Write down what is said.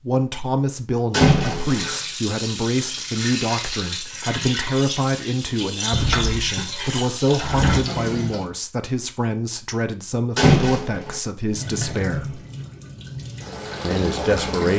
One Thomas Bilney, a priest who had embraced the new doctrine, had been terrified into an abjuration, but was so haunted by remorse that his friends dreaded some fatal effects of his despair. In his desperation,